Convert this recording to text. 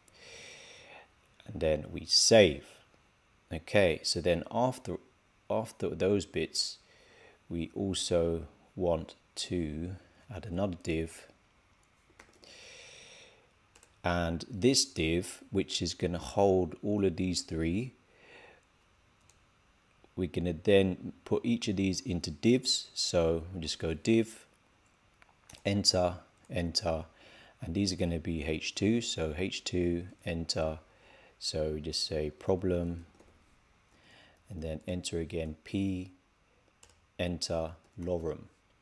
And then we save. Okay, so then after those bits, we also want to add another div, and this div, which is going to hold all of these three, we're going to then put each of these into divs. So we just go div, enter, enter, and these are going to be h2. So h2, enter. So we just say problem, and then enter again, p, enter, lorem.